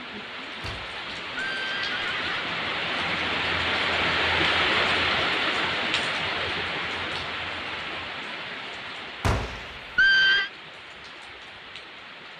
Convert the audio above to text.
(no speech)